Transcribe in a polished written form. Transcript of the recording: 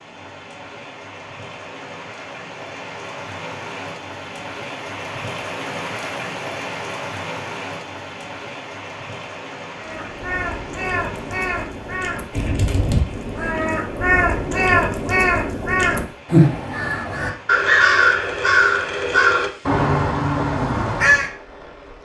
(no speech)